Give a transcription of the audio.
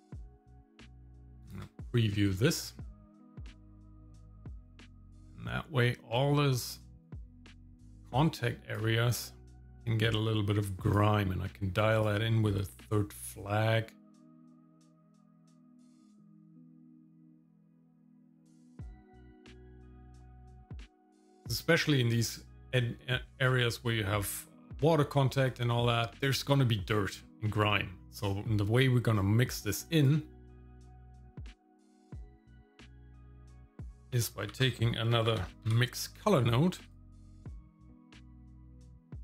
I'm going to preview this. And that way all those contact areas can get a little bit of grime, and I can dial that in with a third flag. Especially in these areas where you have water contact and all that, there's going to be dirt and grime. So in the way we're going to mix this in is by taking another mix color node